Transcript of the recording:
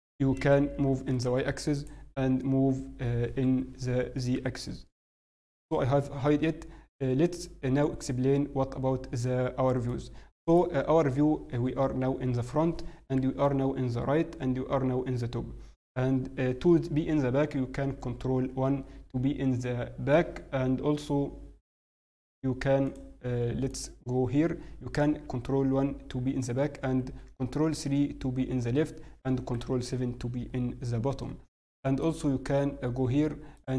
you can move in the y-axis and move in the z-axis. So I have hide it. Let's now explain what about our views. So our view, we are now in the front, and we are now in the right, and we are now in the top. And to be in the back, you can control 1 to be in the back, and also you can let's go here. You can control 1 to be in the back, and control 3 to be in the left, and control 7 to be in the bottom. And also you can go here and